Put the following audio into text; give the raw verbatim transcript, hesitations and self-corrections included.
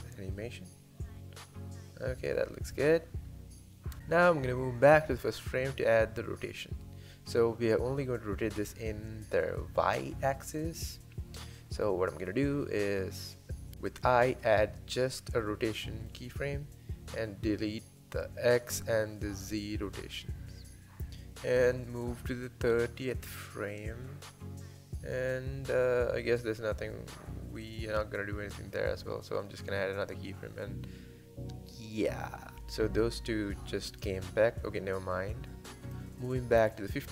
animation. Okay, that looks good. Now I'm going to move back to the first frame to add the rotation. So we are only going to rotate this in the y-axis. So what I'm going to do is with I add just a rotation keyframe and delete the X and the Z rotations, and move to the thirtieth frame. And uh, I guess there's nothing, we are not going to do anything there as well, so I'm just going to add another keyframe. And yeah, so those two just came back. Okay, never mind. Moving back to the fiftieth